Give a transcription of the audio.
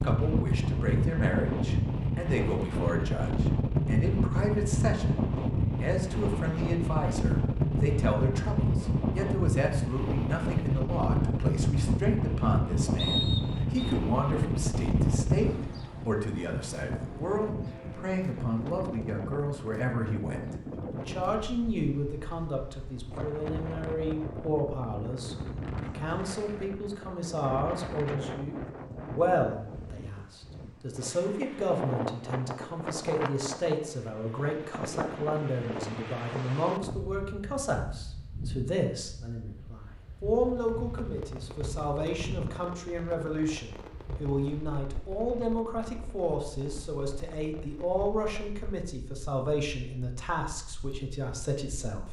couple wish to break their marriage, and they go before a judge. And in private session, as to a friendly advisor, they tell their troubles. Yet there was absolutely nothing in the law to place restraint upon this man. He could wander from state to state, or to the other side of the world, preying upon lovely young girls wherever he went. Charging you with the conduct of these preliminary poor parlours, the Council of People's Commissars orders you... Well, they asked, does the Soviet government intend to confiscate the estates of our great Cossack landowners and divide them amongst the working Cossacks? To this, Lenin replied, form local committees for salvation of country and revolution, who will unite all democratic forces so as to aid the All-Russian Committee for Salvation in the tasks which it has set itself.